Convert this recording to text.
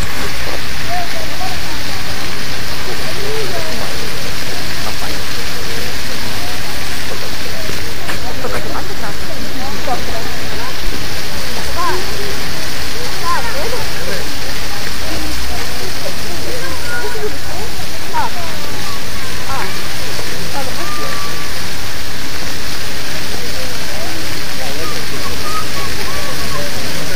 (no speech)